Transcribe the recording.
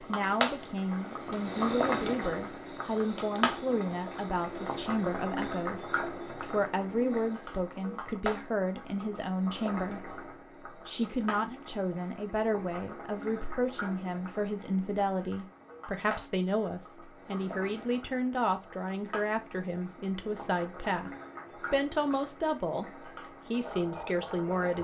Now the king, when he was a bluebird, had informed Florina about this chamber of echoes, where every word spoken could be heard in his own chamber. She could not have chosen a better way of reproaching him for his infidelity. Perhaps they know us, and he hurriedly turned off, drawing her after him into a side path. Bent almost double, he seemed scarcely more at